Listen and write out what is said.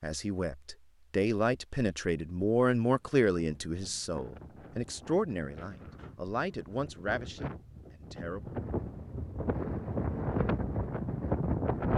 As he wept, daylight penetrated more and more clearly into his soul. An extraordinary light, a light at once ravishing and terrible.